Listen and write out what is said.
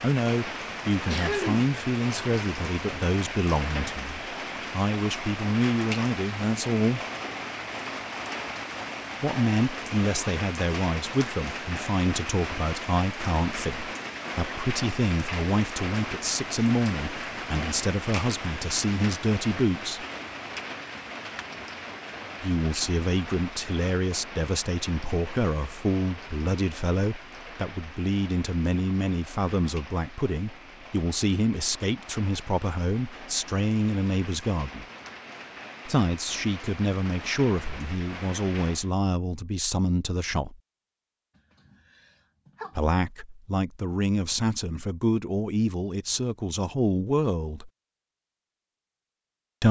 Oh no, you can have fine feelings for everybody but those belonging to you. I wish people knew you as I do, that's all. What men, unless they had their wives with them and fine to talk about, I can't think. A pretty thing for a wife to wake at 6 in the morning, and instead of her husband to see his dirty boots. You will see a vagrant, hilarious, devastating porker, a full, blooded fellow that would bleed into many, many fathoms of black pudding. You will see him escaped from his proper home, straying in a neighbour's garden. Besides, she could never make sure of him. He was always liable to be summoned to the shop. Alack, like the ring of Saturn, for good or evil, it circles a whole world.